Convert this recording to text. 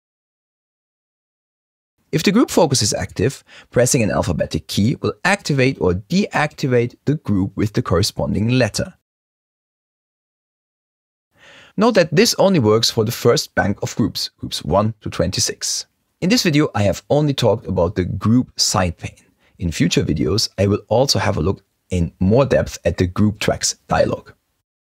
If the group focus is active, pressing an alphabetic key will activate or deactivate the group with the corresponding letter. Note that this only works for the first bank of groups 1 to 26. In this video, I have only talked about the group side pane. In future videos, I will also have a look in more depth at the group tracks dialog.